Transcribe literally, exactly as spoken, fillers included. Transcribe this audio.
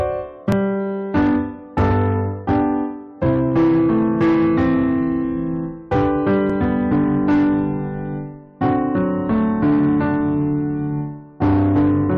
(no speech)